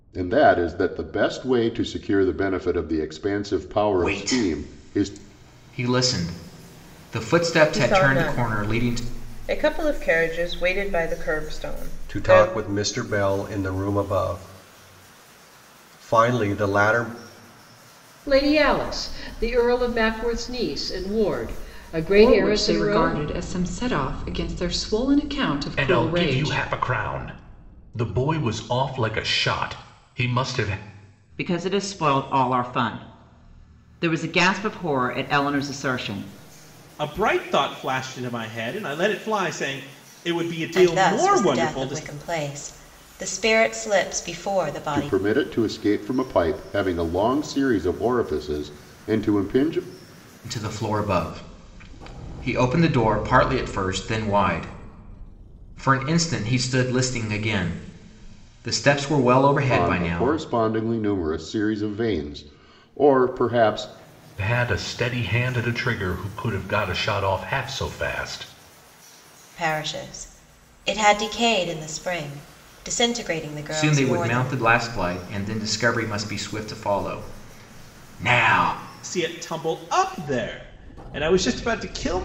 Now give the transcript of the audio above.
And that is that the best way to secure the benefit of the expansive power of steam is... He listened. The footsteps had turned the corner leading to... A couple of carriages waited by the curbstone. To talk with Mr. Bell in the room above. Finally, the latter... Lady Alice, the Earl of Mackworth's niece and ward, a great heiress they regarded as some set-off against their swollen account of cruel rage. And I'll give you half a crown. The boy was off like a shot. He must have... Because it has spoiled all our fun. There was a gasp of horror at Eleanor's assertion. A bright thought flashed into my head, and I let it fly, saying it would be a deal more wonderful to... Wickham Place. The spirit slips before the body. To permit it to escape from a pipe having a long series of orifices, and to impinge... to the floor above. He opened the door, partly at first, then wide. For an instant he stood listening again. The steps were well overhead by now. A correspondingly numerous series of veins, or perhaps... had a steady hand at a trigger who could have got a shot off half so fast. Parishes. It had decayed in the spring, disintegrating the girls. Soon they would mount the last flight, and then discovery must be swift to follow. Now! See it tumble up there, and I was just about to kill